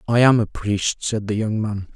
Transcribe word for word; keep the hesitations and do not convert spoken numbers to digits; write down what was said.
"I am a priest," said the young man.